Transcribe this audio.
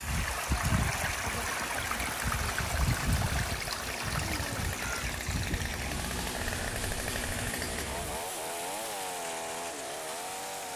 (no speech)